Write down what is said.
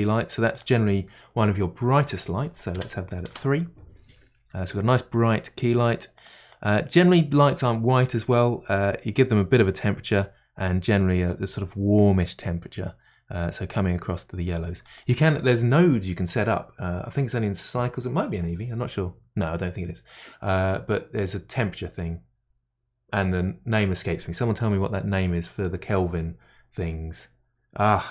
light, so that's generally one of your brightest lights, so let's have that at 3. So we've got a nice bright key light. Generally lights aren't white as well, you give them a bit of a temperature and generally a sort of warmish temperature, so coming across to the yellows. There's nodes you can set up, I think it's only in cycles, it might be an EV, I'm not sure. No, I don't think it is. But there's a temperature thing and the name escapes me. Someone tell me what that name is for the Kelvin things.